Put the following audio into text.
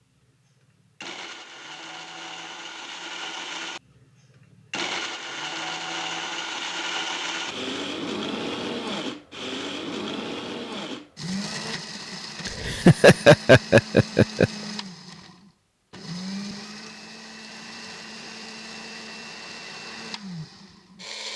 (no speech)